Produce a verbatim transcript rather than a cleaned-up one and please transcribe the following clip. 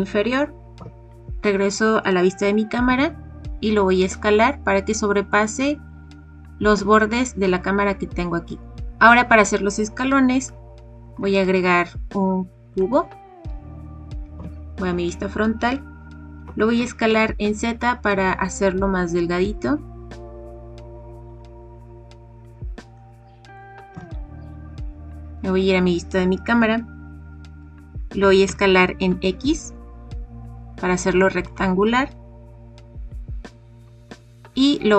inferior. Regreso a la vista de mi cámara y lo voy a escalar para que sobrepase los bordes de la cámara que tengo aquí. Ahora, para hacer los escalones voy a agregar un cubo. Voy a mi vista frontal. Lo voy a escalar en Z para hacerlo más delgadito. Me voy a ir a mi vista de mi cámara. Lo voy a escalar en X para hacerlo rectangular. Y lo